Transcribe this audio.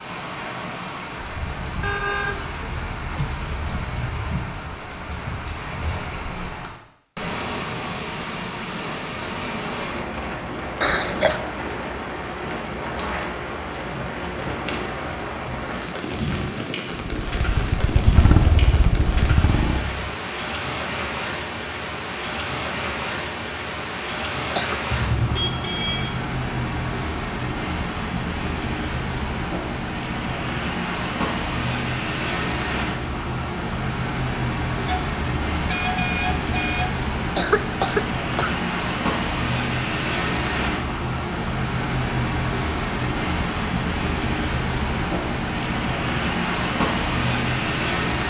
(no speech)